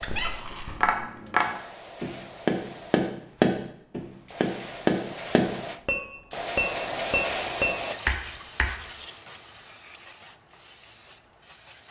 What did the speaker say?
(no speech)